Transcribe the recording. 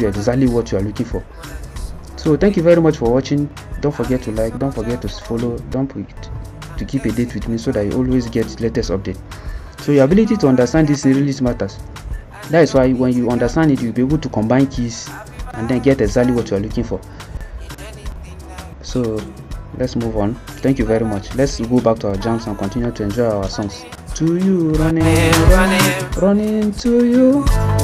exactly what you are looking for. So thank you very much for watching. Don't forget to like, don't forget to follow, don't forget to keep a date with me so that you always get latest update. So your ability to understand this really matters. That is why when you understand it, you'll be able to combine keys and then get exactly what you are looking for. So let's move on. Thank you very much. Let's go back to our jams and continue to enjoy our songs. To you, running to you.